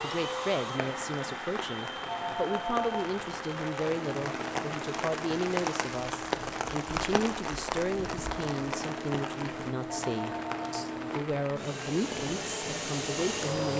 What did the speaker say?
The great Fred may have seen us approaching, but we probably interested him very little, for he took hardly any notice of us, and continued to be stirring with his cane something which we could not see. The wearer of the neat boots had come to wait for him a